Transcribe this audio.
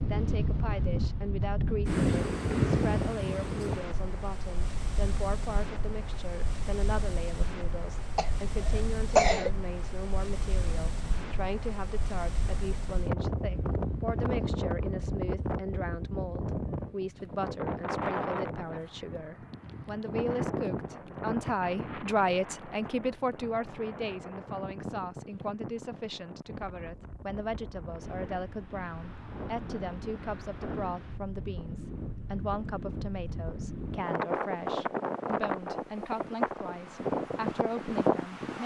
Then take a pie dish and without greasing it, spread a layer of noodles on the bottom, then pour part of the mixture, then another layer of noodles, and continue until there remains no more material, trying to have the tart at least 1 inch thick. Pour the mixture in a smooth and round mold, greased with butter and sprinkle with powdered sugar. When the veal is cooked, untie, dry it, and keep it for 2 or 3 days in the following sauce in quantity sufficient to cover it. When the vegetables are a delicate brown, add to them 2 cups of the broth from the beans and 1 cup of tomatoes, canned or fresh, boned and cut lengthwise. After opening them,